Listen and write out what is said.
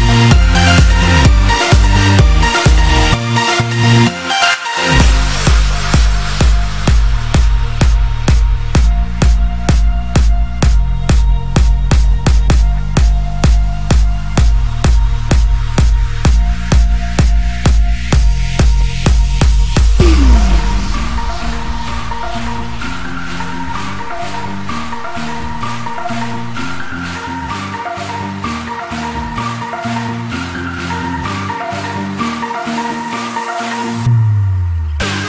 (no speech)